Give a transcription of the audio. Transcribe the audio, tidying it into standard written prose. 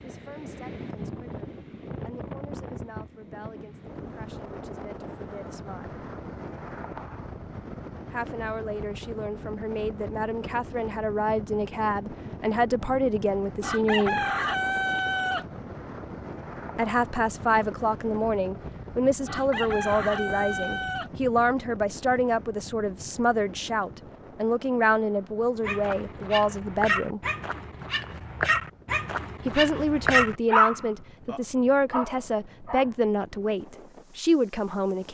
His firm step becomes quicker, and the corners of his mouth rebel against the compression which is meant to forbid a smile. Half an hour later, she learned from her maid that Madame Catherine had arrived in a cab and had departed again with the signorina. At 5:30 in the morning, when Mrs. Tulliver was already rising, he alarmed her by starting up with a sort of smothered shout and looking round in a bewildered way at the walls of the bedroom. He presently returned with the announcement that the Signora Contessa begged them not to wait. She would come home in a